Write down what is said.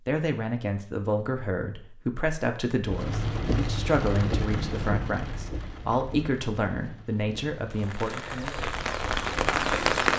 There they ran against the vulgar herd, who pressed up to the doors, each struggling to reach the front ranks, all eager to learn the nature of the important communication.